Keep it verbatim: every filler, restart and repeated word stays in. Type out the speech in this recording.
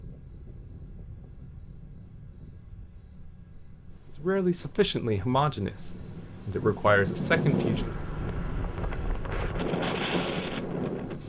It's rarely sufficiently homogeneous, and it requires a second fusion.